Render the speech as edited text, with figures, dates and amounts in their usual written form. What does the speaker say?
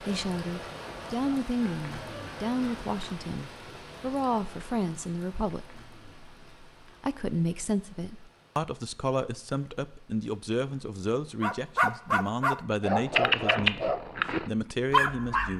he shouted. Down with England! Down with Washington! Hurrah for France and the Republic! I couldn't make sense of it. The art of the scholar is summed up in the observance of those rejections demanded by the nature of his need, the material he must use.